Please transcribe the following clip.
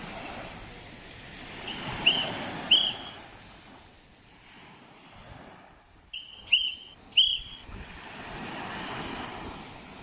(no speech)